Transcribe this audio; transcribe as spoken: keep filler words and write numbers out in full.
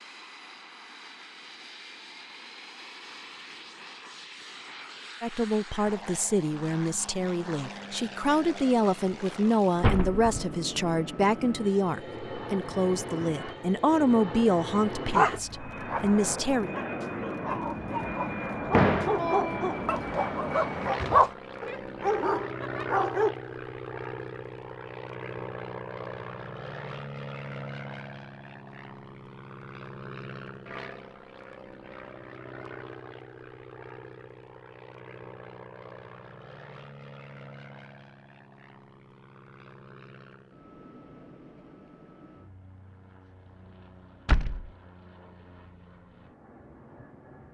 Respectable part of the city where Miss Terry lived. She crowded the elephant with Noah and the rest of his charge back into the ark and closed the lid. An automobile honked past, and Miss Terry